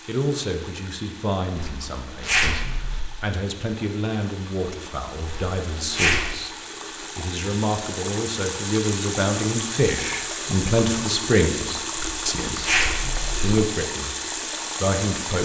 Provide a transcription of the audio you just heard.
It also produces vines in some places, and has plenty of land and waterfowl of divers sorts. It is remarkable also for rivers abounding in fish, and plentiful springs. King of Britain, writing to Pope